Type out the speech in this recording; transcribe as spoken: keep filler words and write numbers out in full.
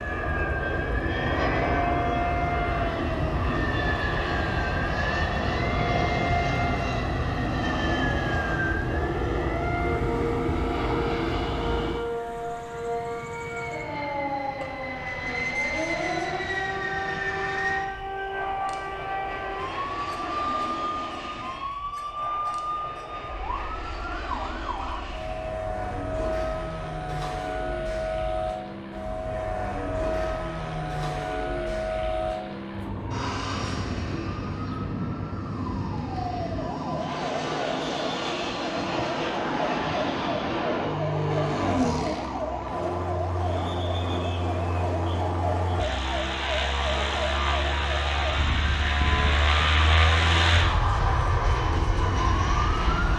(no speech)